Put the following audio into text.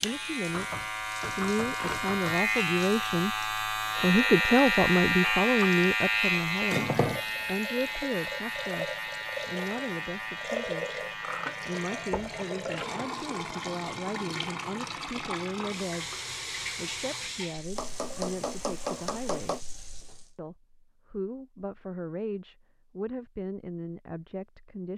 In a few minutes, he knew a sound of awful duration, and he could tell what might be following me up from the hollow. Andrew appeared, half-dressed, and not in the best of tempers, remarking it was an odd thing to go out riding when honest people were in their beds, except, he added, I meant to take to the highway. Who, but for her rage, would have been in an abject condition.